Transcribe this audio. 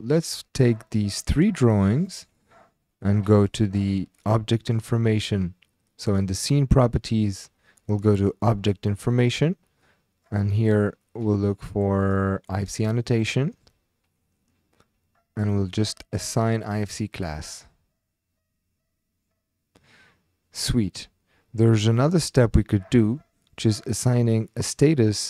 let's take these 3 drawings and go to the object information. So in the scene properties, we'll go to object information, and here we'll look for IFC annotation, and we'll just assign IFC class. Sweet. There's another step we could do, which is assigning a status